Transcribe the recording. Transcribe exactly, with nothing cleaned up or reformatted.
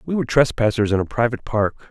We were trespassers in a private park.